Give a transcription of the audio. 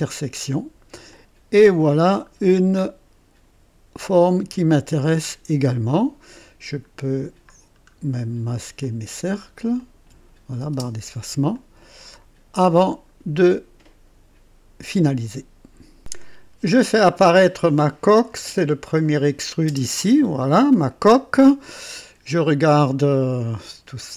intersection. Et voilà une forme qui m'intéresse également. Je peux même masquer mes cercles. Voilà, barre d'espacement. Avant de finaliser. Je fais apparaître ma coque. C'est le premier extrude ici. Voilà, ma coque. Je regarde tout